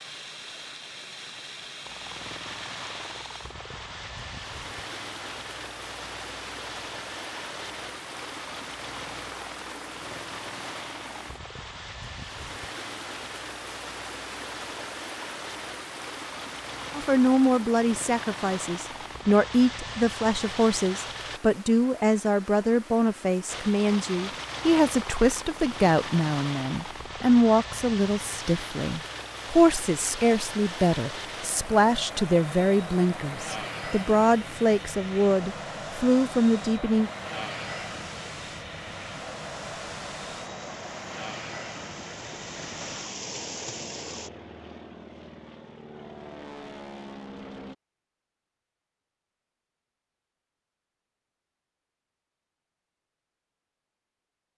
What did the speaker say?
Offer no more bloody sacrifices, nor eat the flesh of horses, but do as our brother Boniface commands you. He has a twist of the gout now and then, and walks a little stiffly. Horses scarcely better, splashed to their very blinkers. The broad flakes of wood flew from the deepening